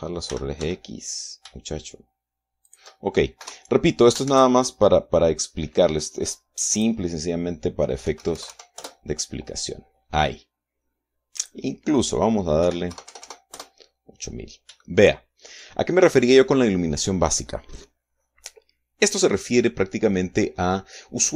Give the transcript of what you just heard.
Jala sobre el eje X, muchacho. Ok, repito, esto es nada más para explicarles. Es simple y sencillamente para efectos de explicación. Ahí. Incluso vamos a darle 8000. Vea, ¿a qué me refería yo con la iluminación básica? Esto se refiere prácticamente a